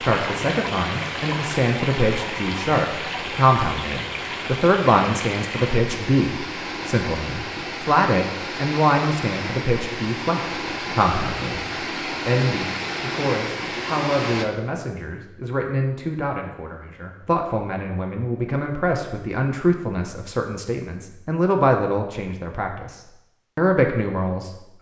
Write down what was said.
sharp the second line, and it will stand for the pitch G sharp, compound it. The third line stands for the pitch B, simple-ing. Flat it, and the line will stand for the pitch B flat, compounded. NB, the chorus, How Lovely Are the Messengers, is written in 2-dotted quarter measure. Thoughtful men and women will become impressed with the untruthfulness of certain statements, and little by little change their practice. Arabic numerals